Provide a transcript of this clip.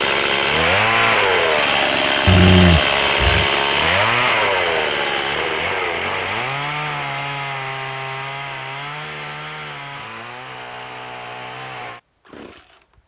(no speech)